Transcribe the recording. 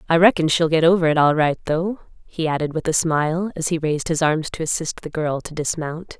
"I reckon she'll get over it all right, though," he added with a smile as he raised his arms to assist the girl to dismount.